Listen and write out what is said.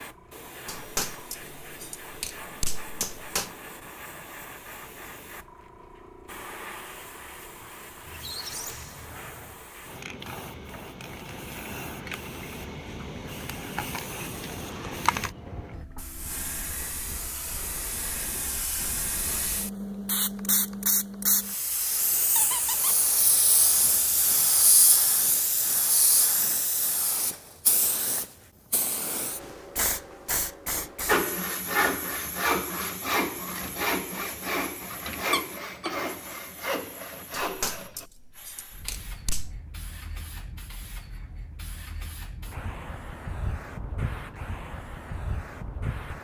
(no speech)